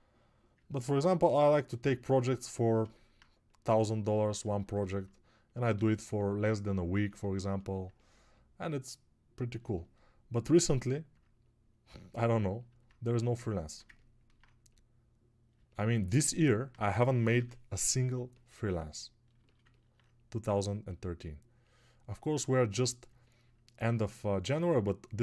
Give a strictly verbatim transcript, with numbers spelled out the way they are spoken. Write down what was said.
But for example, I like to take projects for one thousand dollars, one project, and I do it for less than a week, for example, and it's pretty cool. But recently, I don't know, there is no freelance. I mean, this year, I haven't made a single freelance. two thousand thirteen. Of course, we're just end of uh, January, but